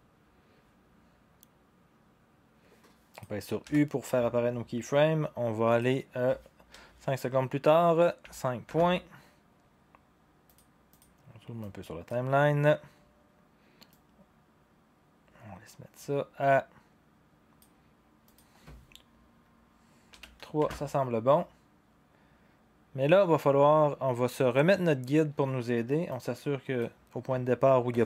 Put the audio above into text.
On va aller sur U pour faire apparaître nos keyframes. On va aller 5 secondes plus tard, 5 points. On zoome un peu sur la timeline. On laisse mettre ça à 3, ça semble bon. Mais là, on va se remettre notre guide pour nous aider. On s'assure qu'au point de départ où il y a